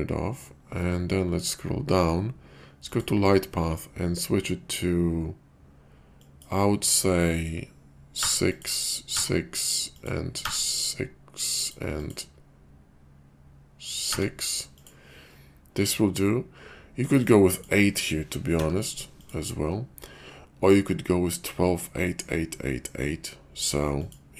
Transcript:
it off, and then let's scroll down. Let's go to light path and switch it to, I would say 6, 6, and 6, and 6. This will do. You could go with 8 here, to be honest, as well. Or you could go with 12, 8, 8, 8, 8. So